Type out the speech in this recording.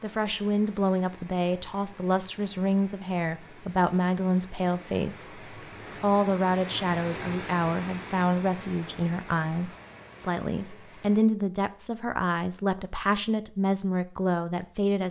The fresh wind blowing up the bay tossed the lustrous rings of hair about Magdalen's pale face. All the routed shadows of the hour had found refuge in her eyes, slightly, and into the depths of her eyes leapt a passionate, mesmeric glow that faded as